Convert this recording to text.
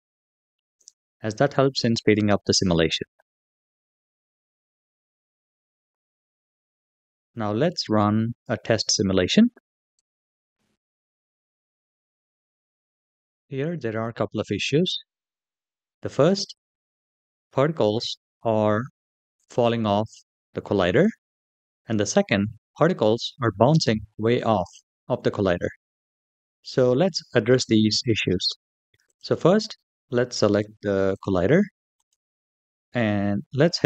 as that helps in speeding up the simulation. Now let's run a test simulation. Here there are a couple of issues. The first, particles are falling off the collider, and the second, particles are bouncing way off of the collider. So let's address these issues. So first, let's select the collider and let's